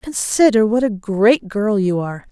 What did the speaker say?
Consider what a great girl you are.